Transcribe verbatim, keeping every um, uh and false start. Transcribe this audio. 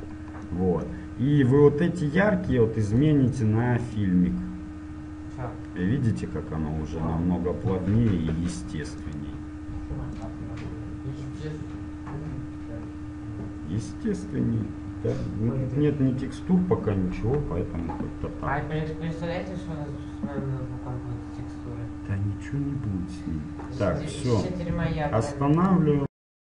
Вот. И вы вот эти яркие вот измените на фильмик. И видите, как оно уже намного плотнее и естественнее. Естественнее. Да? Нет ни текстур, пока ничего, поэтому как-то так. А представляете, что у нас с моим ноутбуком будут текстуры? Да ничего не будет с ним. Так, все. Останавливаем.